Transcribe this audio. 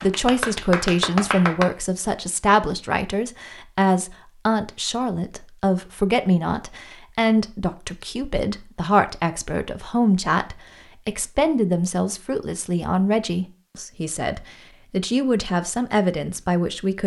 the choicest quotations from the works of such established writers as Aunt Charlotte of Forget-Me-Not and Dr. Cupid, the heart expert of Home Chat, expended themselves fruitlessly on Reggie. He said that you would have some evidence by which we could